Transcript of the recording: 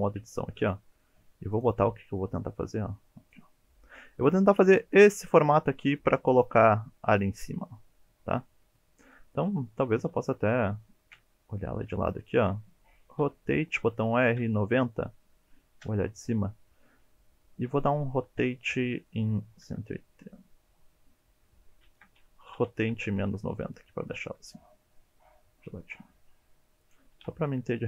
modo edição aqui, ó. E vou botar o que eu vou tentar fazer, ó. Aqui, ó. Eu vou tentar fazer esse formato aqui para colocar ali em cima, tá? Então, talvez eu possa até olhar ela de lado aqui, ó. Rotate, botão R, 90. Vou olhar de cima. E vou dar um rotate em 180. Rotate menos 90 aqui para deixar assim. Só para mim ter de